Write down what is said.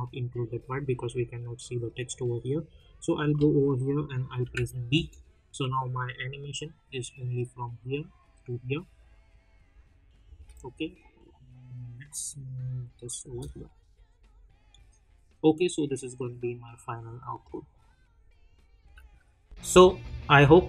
include that part because we cannot see the text over here. So I'll go over here and I'll press B. So now my animation is only from here to here. Okay, let's move this over here. Okay, so this is going to be my final output. So I hope